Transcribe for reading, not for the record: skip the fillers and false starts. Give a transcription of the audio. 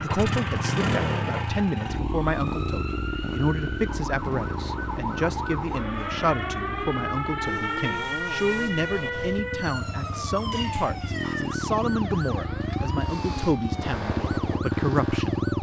The culprit had slipped out about 10 minutes before my Uncle Toby, in order to fix his apparatus, and just give the enemy a shot or two before my Uncle Toby came. Surely never did any town act so many parts since Sodom and Gomorrah as my Uncle Toby's town did. But corruption,